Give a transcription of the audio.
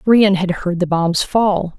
Rian had heard the bombs fall.